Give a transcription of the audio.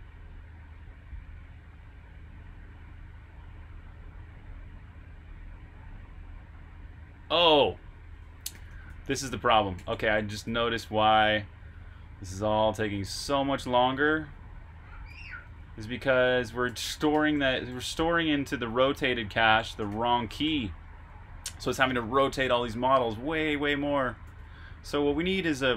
Oh, this is the problem. Okay, I just noticed why this is all taking so much longer. Is because we're storing into the rotated cache the wrong key. So it's having to rotate all these models way more. So what we need is a